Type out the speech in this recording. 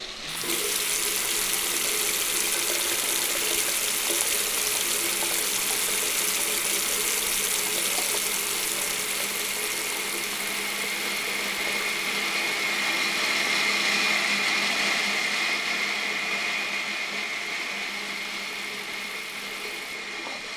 (no speech)